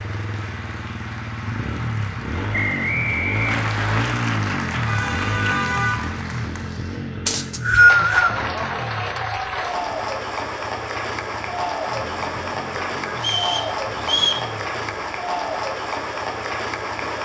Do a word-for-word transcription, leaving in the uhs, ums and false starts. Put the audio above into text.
(no speech)